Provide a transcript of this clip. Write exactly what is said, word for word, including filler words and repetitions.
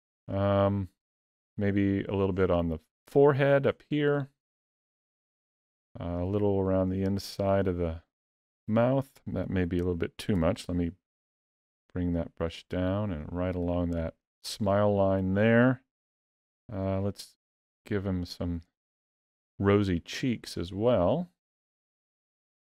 Um, maybe a little bit on the forehead up here. Uh, a little around the inside of the mouth. That may be a little bit too much. Let me bring that brush down and right along that smile line there. Uh, let's give him some rosy cheeks as well.